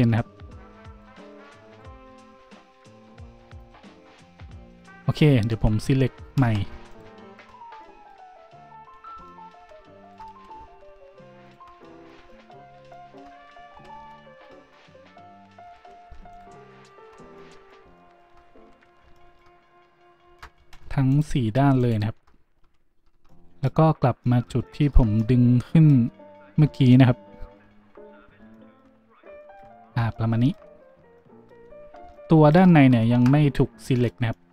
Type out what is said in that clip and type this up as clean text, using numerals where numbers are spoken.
นะครับโอเคเดี๋ยวผม select ใหม่ทั้ง4ด้านเลยนะครับแล้วก็กลับมาจุดที่ผมดึงขึ้นเมื่อกี้นะครับประมาณนี้ตัวด้านในเนี่ยยังไม่ถูก select นะครับ